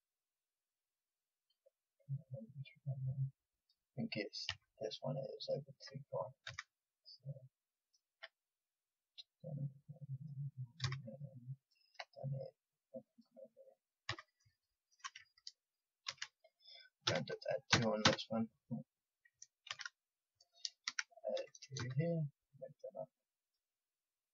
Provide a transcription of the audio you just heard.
I think it's this one is over 2 pi. So, I'm going to add 2 on this one. Add 2 here, make them up.